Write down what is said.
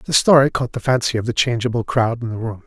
The story caught the fancy of the changeable crowd in the room.